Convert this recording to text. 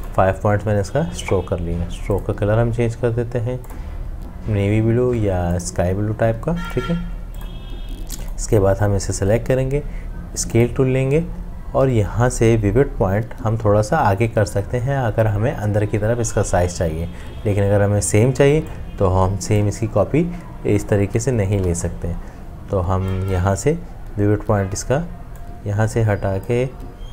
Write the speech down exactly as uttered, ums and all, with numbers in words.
Five points मैंने इसका stroke कर लिया। स्ट्रोक का कलर हम चेंज कर देते हैं नेवी ब्लू या स्काई ब्लू टाइप का, ठीक है। इसके बाद हम इसे सेलेक्ट करेंगे, स्केल टूल लेंगे और यहाँ से विविड पॉइंट हम थोड़ा सा आगे कर सकते हैं अगर हमें अंदर की तरफ इसका साइज़ चाहिए। लेकिन अगर हमें सेम चाहिए तो हम सेम इसकी कॉपी इस तरीके से नहीं ले सकते। तो हम यहाँ से विविड पॉइंट इसका यहाँ से हटा के